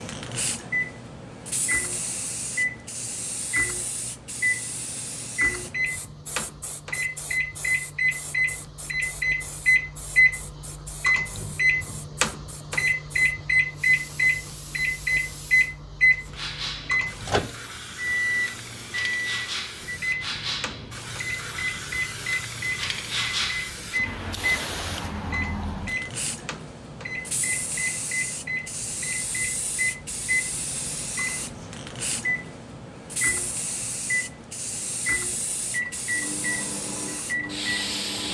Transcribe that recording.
(no speech)